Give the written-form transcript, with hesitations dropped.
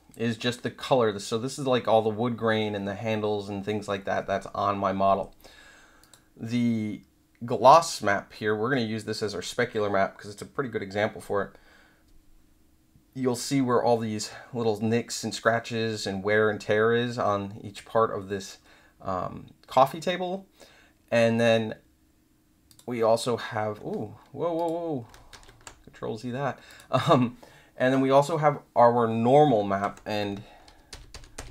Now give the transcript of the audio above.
is just the color. So this is like all the wood grain and the handles and things like that that's on my model. The gloss map here, we're going to use this as our specular map because it's a pretty good example for it. You'll see where all these little nicks and scratches and wear and tear is on each part of this coffee table. And then we also have, ooh, whoa, Control Z that. And then we also have our normal map, and